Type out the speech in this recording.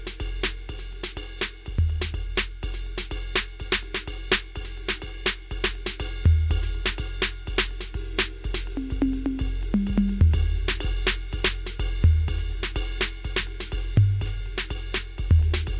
(no speech)